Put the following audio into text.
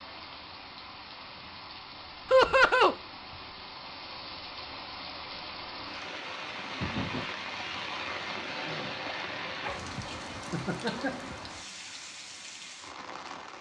(no speech)